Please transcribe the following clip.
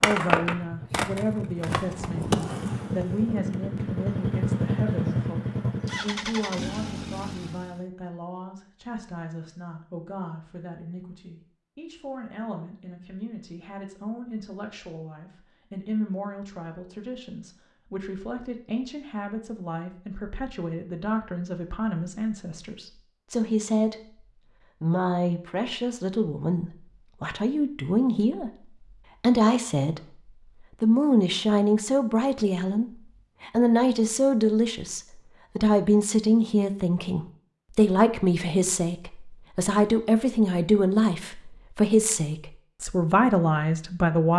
over whatever the offense may be, that we as men commit against the heavens, when through our want of thought we violate thy laws, chastise us not, O God, for that iniquity. Each foreign element in a community had its own intellectual life and immemorial tribal traditions, which reflected ancient habits of life and perpetuated the doctrines of eponymous ancestors. So he said, "My precious little woman, what are you doing here?" And I said, "The moon is shining so brightly, Ellen, and the night is so delicious that I have been sitting here thinking. They like me for his sake, as I do everything I do in life for his sake." Were vitalized by the